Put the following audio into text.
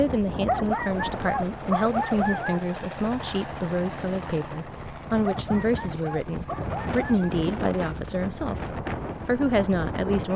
stood in the handsomely furnished apartment and held between his fingers a small sheet of rose-colored paper, on which some verses were written indeed by the officer himself, for who has not, at least